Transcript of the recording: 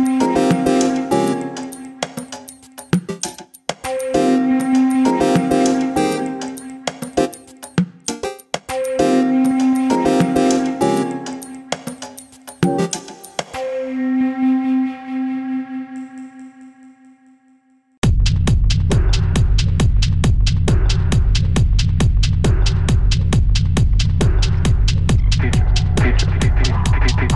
(no speech)